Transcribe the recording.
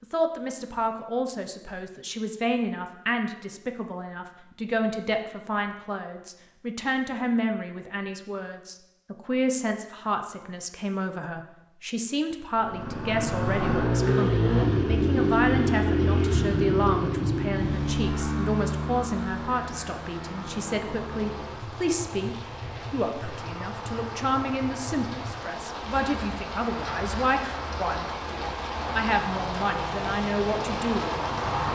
The thought that Mr. Parker also supposed that she was vain enough and despicable enough to go into debt for fine clothes returned to her memory with Annie's words. A queer sense of heartsickness came over her. She seemed partly to guess already what was coming, making a violent effort not to show the alarm which was pale in her cheeks and almost causing her heart to stop beating. She said quickly, "Please speak." "You are pretty enough to look charming in the simplest dress, but if you think otherwise, why, my dear, I have more money than I know what to do with."